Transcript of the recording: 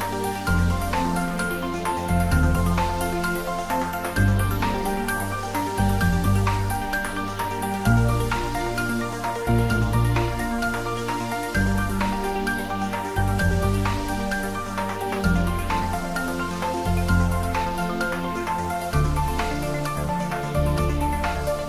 (no speech)